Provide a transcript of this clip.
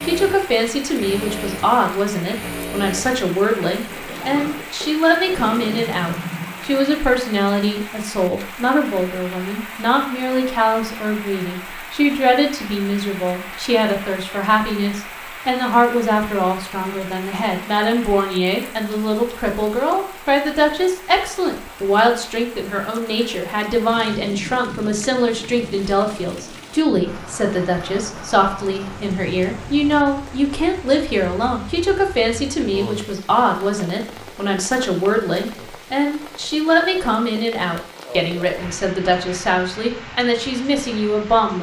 She took a fancy to me, which was odd, wasn't it, when I'm such a worldling, and she let me come in and out. She was a personality, a soul, not a vulgar woman, not merely callous or greedy. She dreaded to be miserable. She had a thirst for happiness, and the heart was after all stronger than the head. Madame Bornier and the little cripple girl, cried the Duchess. Excellent! The wild strength in her own nature had divined and shrunk from a similar strength in Delafield's. Julie, said the Duchess, softly in her ear, you know, you can't live here alone. She took a fancy to me, which was odd, wasn't it, when I'm such a worldling, and she let me come in and out. Getting written, said the Duchess savagely, and that she's missing you a bum.